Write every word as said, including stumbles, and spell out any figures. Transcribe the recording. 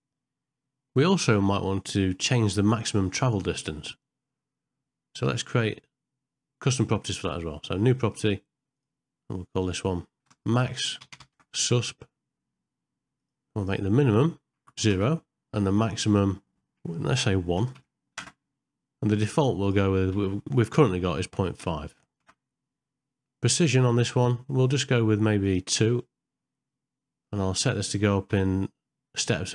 We also might want to change the maximum travel distance. So let's create custom properties for that as well. So new property, and we'll call this one max susp. We'll make the minimum zero and the maximum, let's say one. And the default we'll go with, we've currently got is zero point five. Precision on this one, we'll just go with maybe two. And I'll set this to go up in steps